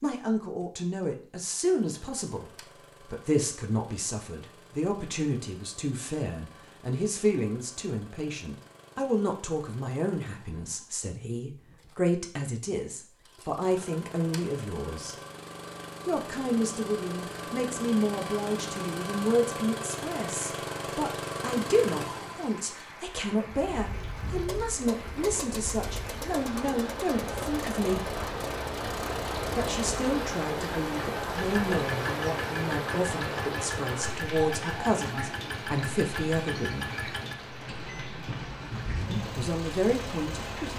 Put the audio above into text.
My uncle ought to know it as soon as possible. But this could not be suffered. The opportunity was too fair, and his feelings too impatient. I will not talk of my own happiness, said he, great as it is, for I think only of yours. Your kind Mr. William makes me more obliged to you than words can express. But I do not want, I cannot bear. I must not listen to such. No, don't think of me. But she still tried to believe it no more than what he might often have expressed towards her cousins and 50 other women. It was on the very point of putting